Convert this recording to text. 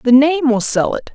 The name will sell it.